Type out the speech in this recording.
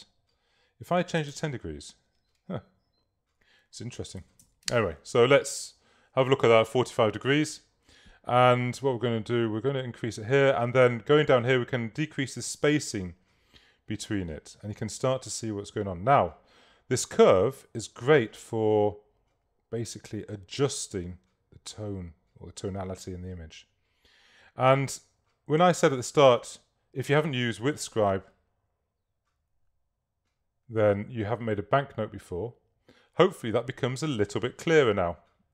If I change it 10 degrees, it's interesting. Anyway, so let's have a look at that 45 degrees. And what we're going to do, we're going to increase it here, and then going down here, we can decrease the spacing between it, and you can start to see what's going on. Now, this curve is great for basically adjusting the tone or the tonality in the image. And when I said at the start, if you haven't used WidthScribe, then you haven't made a banknote before. Hopefully that becomes a little bit clearer now.